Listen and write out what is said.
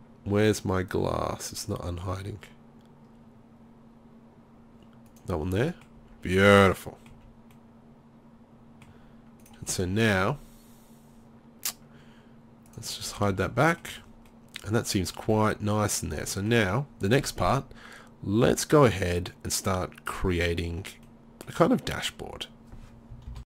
Where's my glass? It's not unhiding. That one there. Beautiful. And so now, let's just hide that back. And that seems quite nice in there. So now, the next part, let's go ahead and start creating a kind of dashboard.